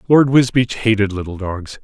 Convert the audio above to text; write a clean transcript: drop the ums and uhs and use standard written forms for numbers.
Lord Wisbeach hated little dogs.